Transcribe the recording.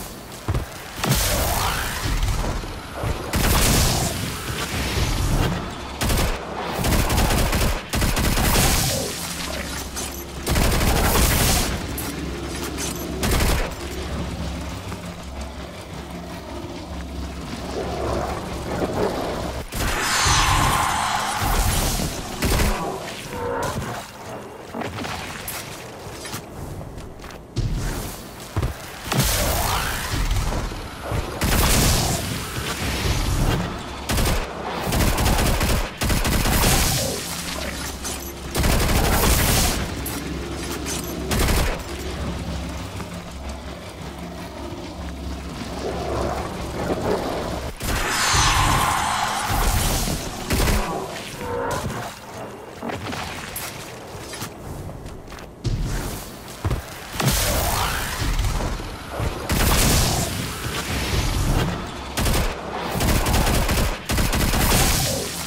(no speech)